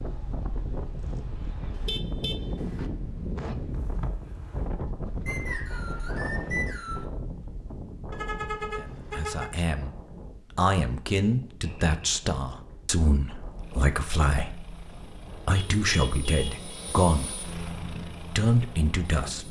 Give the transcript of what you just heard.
As I am kin to that star. Soon, like a fly, I too shall be dead, gone, turned into dust.